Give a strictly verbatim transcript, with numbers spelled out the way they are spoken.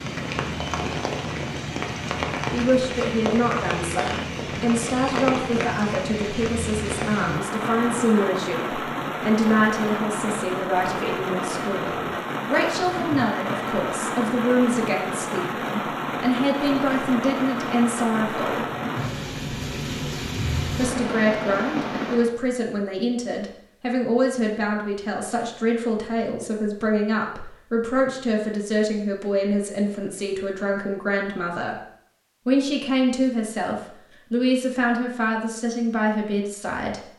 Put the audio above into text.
He wished that he had not done so, and started off with the other to the Pegasus's arms the fine Signora Gill, and denied to little Sissy the right of Edenwood School. Rachel had known, of course, of the rumours against Stephen, and had been both indignant and sorrowful. Mister Gradgrind, who was present when they entered, having always heard Bounderby tell such dreadful tales of his bringing up, reproached her for deserting her boy in his infancy to a drunken grandmother. When she came to herself, Louisa found her father sitting by her bedside,